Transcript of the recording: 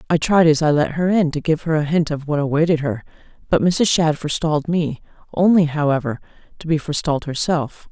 I tried as I let her in to give her a hint of what awaited her, but Mrs. Shadd forestalled me, only, however, to be forestalled herself.